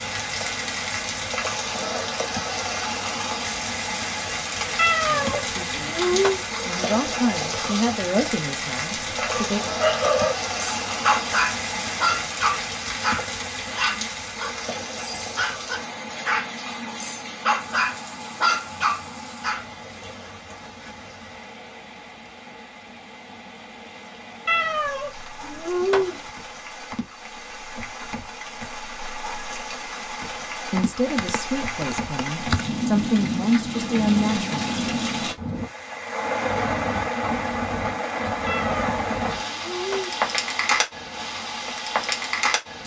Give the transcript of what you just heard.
It was all fine. He had the rope in his mouth. He did. Instead of the sweet face came something monstrously unnatural.